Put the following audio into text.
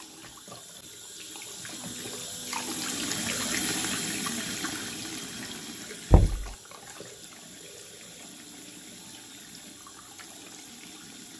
(no speech)